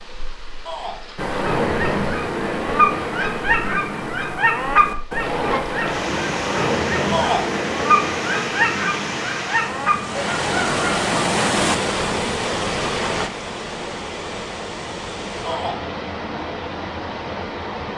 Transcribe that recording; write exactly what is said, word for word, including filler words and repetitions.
Oh!